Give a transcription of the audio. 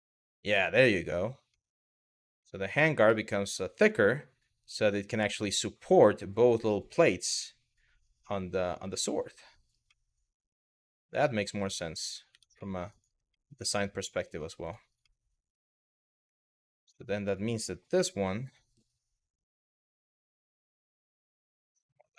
Yeah, there you go. So the handguard becomes thicker so that it can actually support both little plates on the sword. That makes more sense from a design perspective as well. So then that means that this one